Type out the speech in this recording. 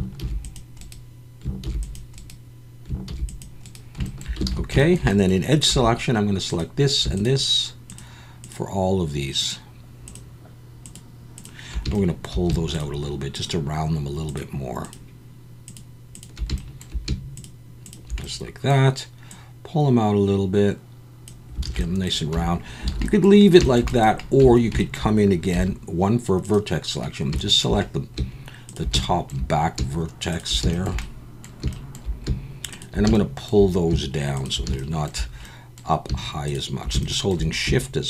Okay, and then in edge selection, I'm going to select this and this for all of these. I'm going to pull those out a little bit just to round them a little bit more. Just like that. Pull them out a little bit. Get them nice and round. You could leave it like that, or you could come in again, one for vertex selection. Just select the top back vertex there. And I'm going to pull those down so they're not up high as much. I'm just holding Shift as